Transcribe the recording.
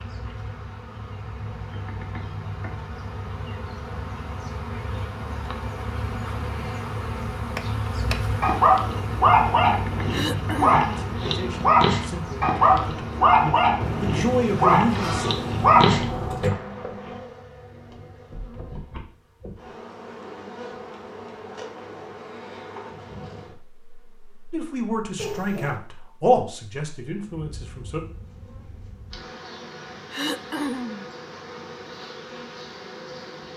The joy of removal. If we were to strike out all suggestive influences from certain...